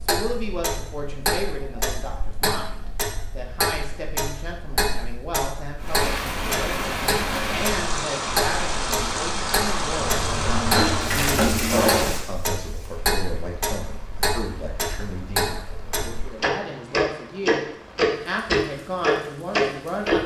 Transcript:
Willoughby was the fortune favorite in the doctor's mind, that high-stepping gentleman having wealth and public and most offensive portfolio like home, approved like Trinity Dean. With your lad and his love for you, after he had gone, he wanted to run